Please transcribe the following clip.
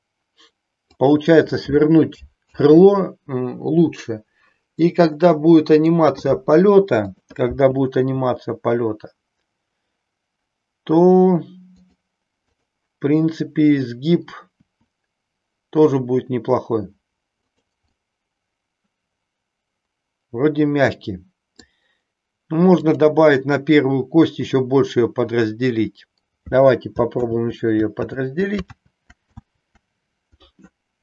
получается свернуть крыло лучше. И когда будет анимация полета, то в принципе изгиб тоже будет неплохой. Вроде мягкий. Можно добавить на первую кость, еще больше ее подразделить. Давайте попробуем еще ее подразделить.